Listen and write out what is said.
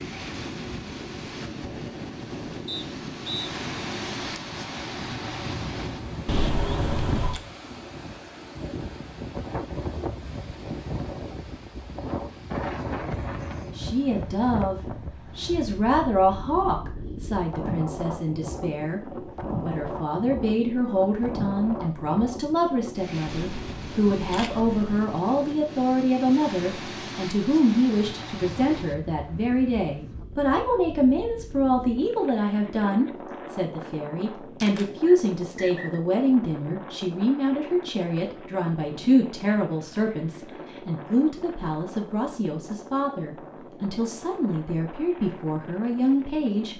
"She a dove! She is rather a hawk!" sighed the princess in despair; but her father bade her hold her tongue, and promise to love her stepmother, who would have over her all the authority of a mother, and to whom he wished to present her that very day. "But I will make amends for all the evil that I have done," said the fairy; and refusing to stay for the wedding dinner, she remounted her chariot, drawn by 2 terrible serpents, and flew to the palace of Graciosa's father, until suddenly there appeared before her a young page,